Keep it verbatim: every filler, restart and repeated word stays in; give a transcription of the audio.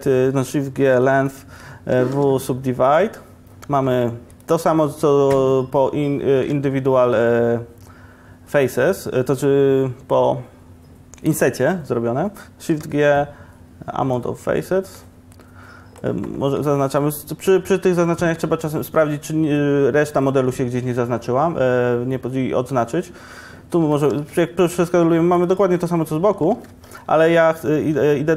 na Shift G length W subdivide. Mamy to samo co po in, individual faces, to znaczy po insecie zrobione. Shift G amount of faces. Może zaznaczamy. Przy, przy tych zaznaczeniach trzeba czasem sprawdzić, czy reszta modelu się gdzieś nie zaznaczyła, nie odznaczyć. Tu może, jak wszystko mamy dokładnie to samo co z boku, ale ja idę